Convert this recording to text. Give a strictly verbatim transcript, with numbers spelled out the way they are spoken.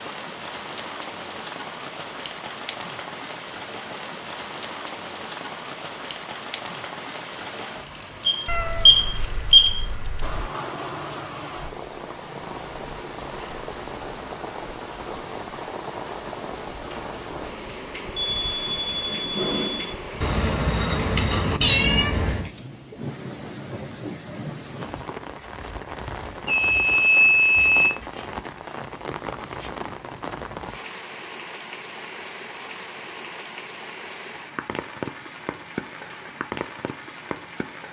(no speech)